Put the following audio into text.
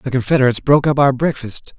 The Confederates broke up our breakfast.